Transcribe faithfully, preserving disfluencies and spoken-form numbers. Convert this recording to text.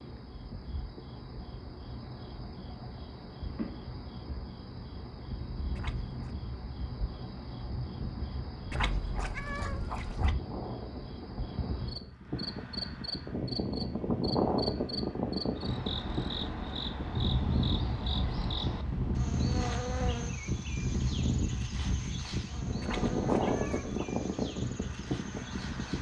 (no speech)